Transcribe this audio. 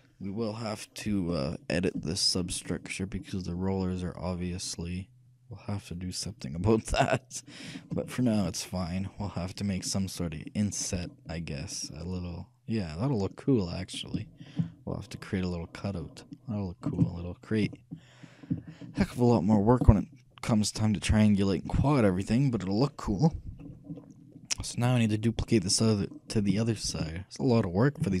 We will have to edit this substructure because the rollers are obviously... We'll have to do something about that. But for now, it's fine. We'll have to make some sort of inset, I guess. A little... Yeah, that'll look cool, actually. We'll have to create a little cutout. That'll look cool. It'll create a heck of a lot more work when it comes time to triangulate and quad everything, but it'll look cool. So now I need to duplicate this to the other side. It's a lot of work for these